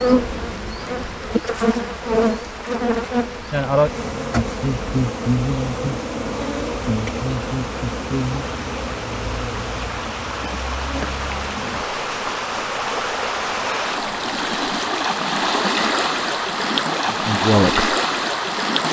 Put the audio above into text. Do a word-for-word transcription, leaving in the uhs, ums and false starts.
Yani ara Valla